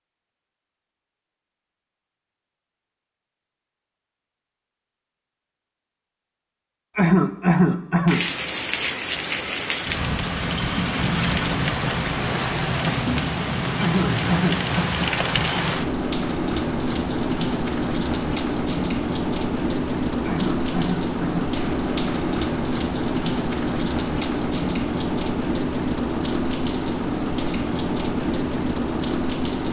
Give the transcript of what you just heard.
(no speech)